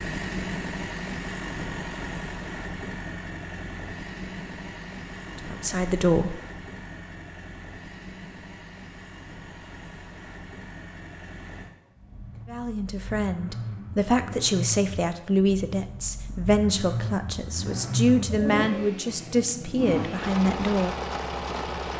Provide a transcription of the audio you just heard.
Outside the door. Valiant a friend, the fact that she was safely out of Louise Adet's vengeful clutches was due to the man who had just disappeared behind that door.